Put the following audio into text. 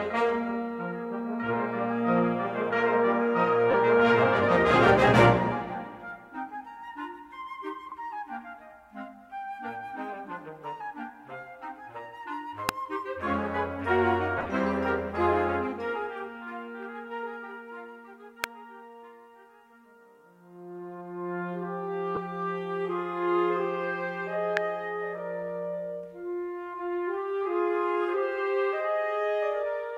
(no speech)